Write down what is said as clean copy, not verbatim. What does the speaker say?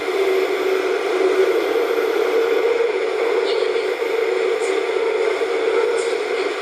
(no speech)